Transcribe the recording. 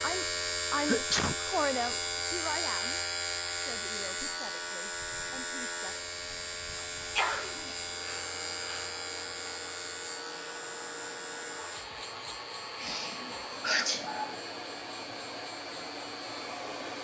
I'm Cornell. Here I am, said Eo pathetically, and Isa.